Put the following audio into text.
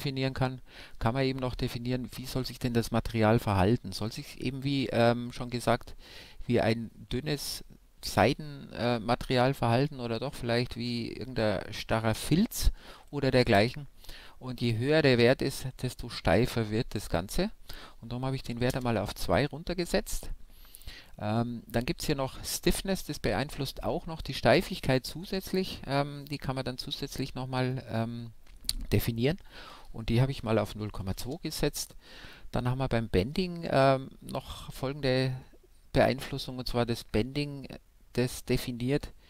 definieren kann, kann man eben noch definieren, wie soll sich denn das Material verhalten? Soll sich eben, wie schon gesagt, wie ein dünnes Seidenmaterial verhalten oder doch vielleicht wie irgendein starrer Filz oder dergleichen? Und je höher der Wert ist, desto steifer wird das Ganze. Und darum habe ich den Wert einmal auf 2 runtergesetzt. Dann gibt es hier noch Stiffness, das beeinflusst auch noch die Steifigkeit zusätzlich. Die kann man dann zusätzlich nochmal definieren. Und die habe ich mal auf 0,2 gesetzt. Dann haben wir beim Bending noch folgende Beeinflussung, und zwar das Bending, das definiert,